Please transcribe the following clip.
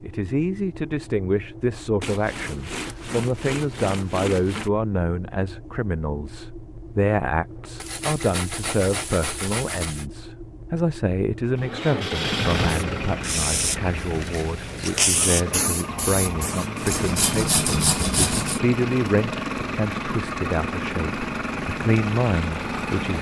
It is easy to distinguish this sort of action from the things done by those who are known as criminals. Their acts are done to serve personal ends. As I say, it is an extravagance for a man to patronise a casual ward which is there because its brain is not fit and capable, is speedily rent and twisted out of shape. A clean mind, which is